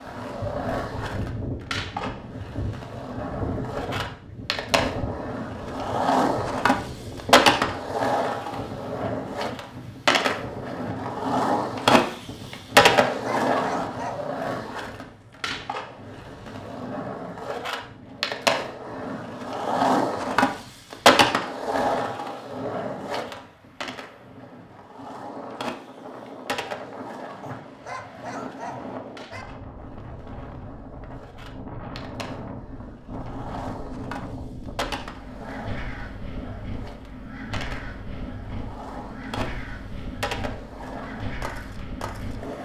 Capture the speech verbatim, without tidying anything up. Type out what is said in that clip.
(no speech)